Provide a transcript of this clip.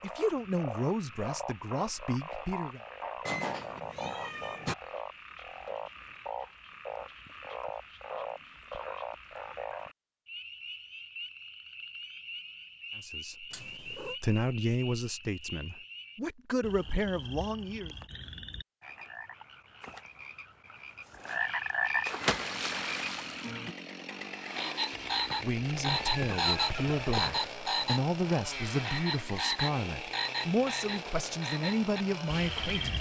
If you don't know Rosebreast the Grosbeak, Peter Rabbit. Thénardier was a statesman. What good are a pair of long ears? Wings and tail were pure black, and all the rest was a beautiful scarlet. More silly questions than anybody of my acquaintance.